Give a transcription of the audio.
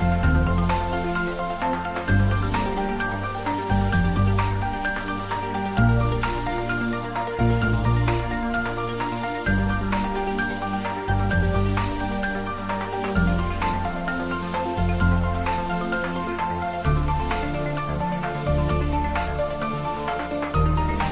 (no speech)